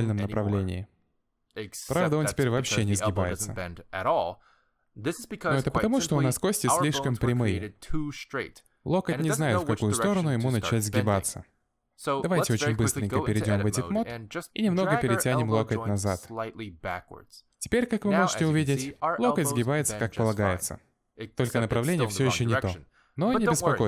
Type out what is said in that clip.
направлении. Правда, он теперь вообще не сгибается. Но это потому, что у нас кости слишком прямые. Локоть не знает, в какую сторону ему начать сгибаться. Давайте очень быстренько перейдем в Edit Mode и немного перетянем локоть назад. Теперь, как вы можете увидеть, локоть сгибается как полагается. Только направление все еще не то. Но не беспокойтесь.